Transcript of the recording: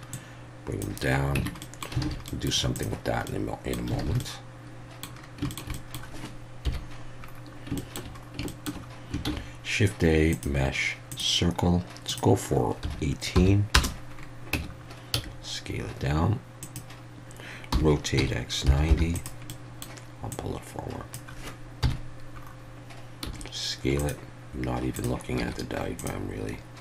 Bring them down. We'll do something with that in a moment. Shift A, mesh, circle. Let's go for 18. Scale it down. Rotate X 90. I'll pull it forward. Scale it. I'm not even looking at the diagram really.